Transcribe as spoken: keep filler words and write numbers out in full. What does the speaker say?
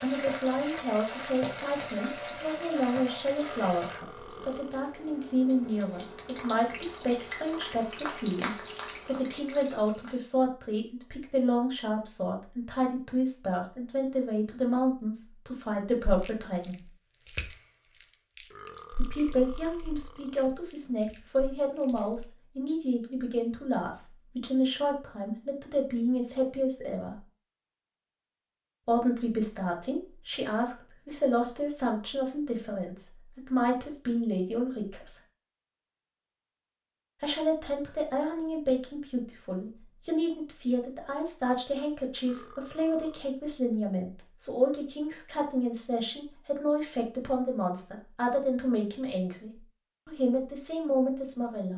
Under the flying clouds of her excitement, it was no longer a shallow flower cup, but a darkening green and nearer. It might give back strange depths of feeling. So the king went out to the sword tree and picked a long sharp sword and tied it to his belt and went away to the mountains to fight the purple dragon. The people, hearing him speak out of his neck, for he had no mouth, immediately began to laugh, which in a short time led to their being as happy as ever. "Oughtn't we be starting?" she asked, with a lofty assumption of indifference that might have been Lady Ulrica's. "I shall attend to the ironing and baking beautifully. You needn't fear that I'll starch the handkerchiefs or flavour the cake with lineament." So all the king's cutting and slashing had no effect upon the monster, other than to make him angry. To him at the same moment as Marilla,